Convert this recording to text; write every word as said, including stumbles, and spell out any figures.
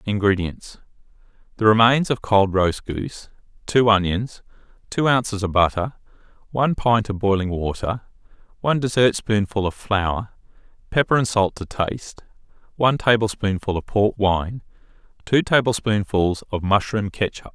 Ingredients: the remains of cold roast goose, two onions, two ounces of butter, one pint of boiling water, one dessertspoonful of flour, pepper and salt to taste, one tablespoonful of port wine, two tablespoonfuls of mushroom ketchup.